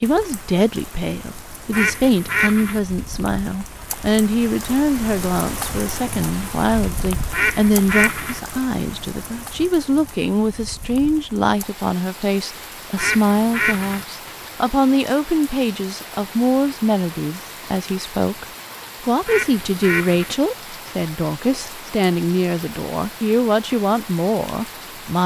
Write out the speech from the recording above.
He was deadly pale, with his faint, unpleasant smile, and he returned her glance for a second wildly, and then dropped his eyes to the ground. She was looking with a strange light upon her face, a smile perhaps, upon the open pages of Moore's Melodies as he spoke. "What is he to do, Rachel?" said Dorcas, standing near the door. "Hear what you want more.